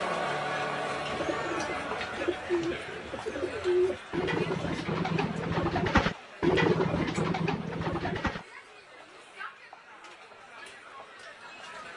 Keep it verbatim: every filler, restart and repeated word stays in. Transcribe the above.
(no speech)